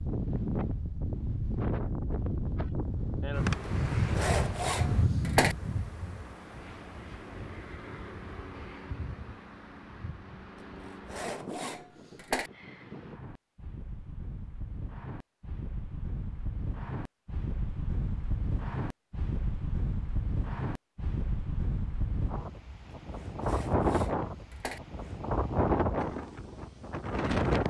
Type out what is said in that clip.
(no speech)